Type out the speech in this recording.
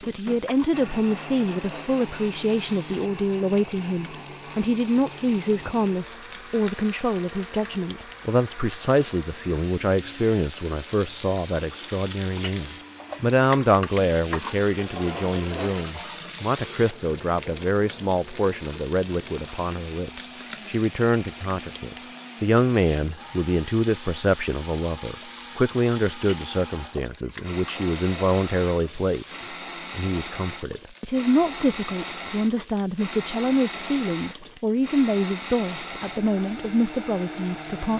But he had entered upon the scene with a full appreciation of the ordeal awaiting him, and he did not lose his calmness or the control of his judgment. Well, that's precisely the feeling which I experienced when I first saw that extraordinary man. Madame Danglars was carried into the adjoining room. Monte Cristo dropped a very small portion of the red liquid upon her lips. She returned to consciousness. The young man, with the intuitive perception of a lover, quickly understood the circumstances in which she was involuntarily placed, and he was comforted. It is not difficult to understand Mr. Challoner's feelings, or even those of Doris, at the moment of Mr. Brotherson's departure.